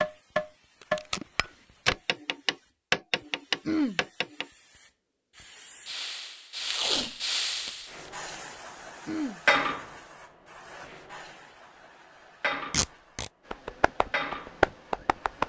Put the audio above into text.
(no speech)